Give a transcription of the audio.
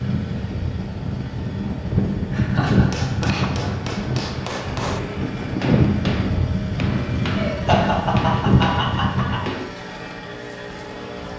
(no speech)